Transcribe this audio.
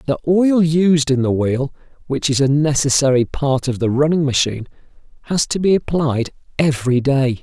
The oil used in the wheel, which is a necessary part of the running machine, has to be applied every day.